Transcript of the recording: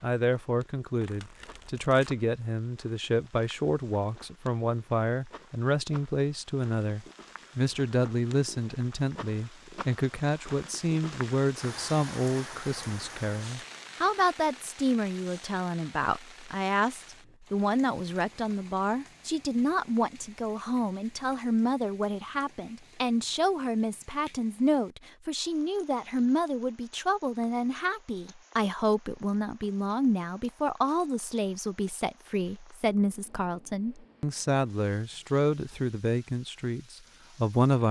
I therefore concluded to try to get him to the ship by short walks from one fire and resting place to another. Mr. Dudley listened intently, and could catch what seemed the words of some old Christmas carol. "How about that steamer you were telling about?" I asked. "The one that was wrecked on the bar?" She did not want to go home and tell her mother what had happened, and show her Miss Patten's note, for she knew that her mother would be troubled and unhappy. "I hope it will not be long now before all the slaves will be set free," said Mrs. Carleton. Sadler strode through the vacant streets of one of our